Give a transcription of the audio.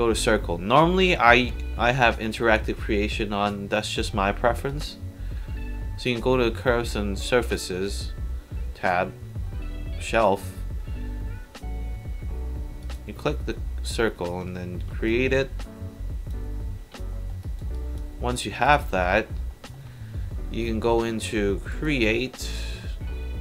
Go to circle. Normally I have interactive creation on, that's just my preference. So you can go to curves and surfaces tab, shelf. You click the circle and then create it. Once you have that, you can go into create